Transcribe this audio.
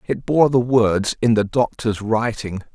It bore the words in the doctor's writing,